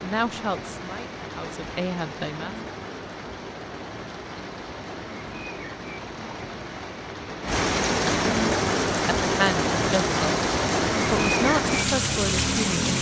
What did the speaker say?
Thou shalt smite the house of Ahab thy master. At the hand of Jezebel, but was not successful in achieving